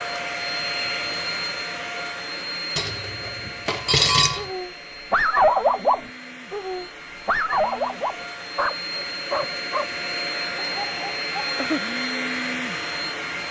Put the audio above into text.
(no speech)